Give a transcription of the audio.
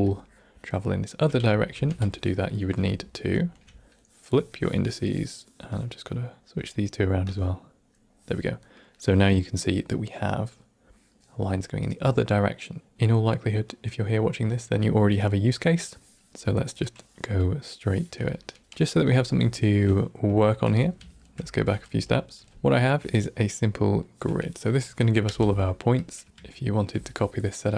travel in this other direction, and to do that you would need to flip your indices, and I've just got to switch these two around as well. There we go. So now you can see that we have lines going in the other direction. In all likelihood, if you're here watching this, then you already have a use case. So let's just go straight to it. Just so that we have something to work on here, let's go back a few steps. What I have is a simple grid. So this is going to give us all of our points. If you wanted to copy this setup